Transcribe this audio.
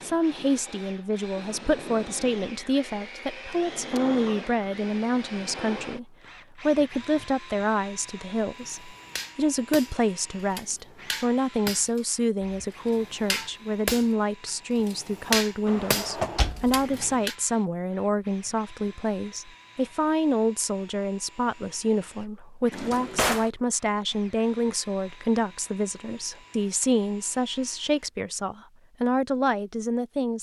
Some hasty individual has put forth a statement to the effect that poets can only be bred in a mountainous country, where they could lift up their eyes to the hills. It is a good place to rest, for nothing is so soothing as a cool church where the dim light streams through colored windows, and out of sight somewhere an organ softly plays. A fine old soldier in spotless uniform, with waxed white mustache and dangling sword, conducts the visitors. These scenes such as Shakespeare saw, and our delight is in the things